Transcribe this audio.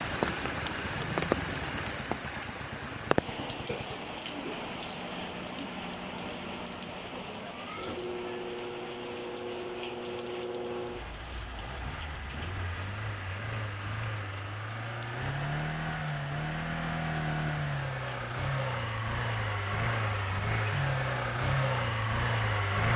(no speech)